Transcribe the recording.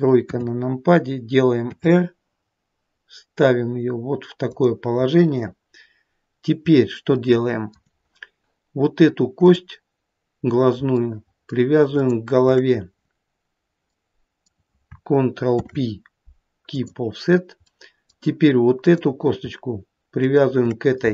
Тройка на нампаде. Делаем R. Ставим ее вот в такое положение. Теперь что делаем? Вот эту кость глазную привязываем к голове. Ctrl-P. Keep Offset. Теперь вот эту косточку привязываем к этой.